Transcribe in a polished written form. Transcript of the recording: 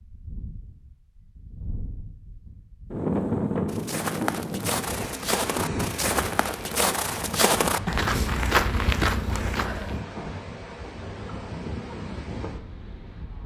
(no speech)